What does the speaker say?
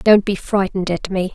Don't be frightened at me.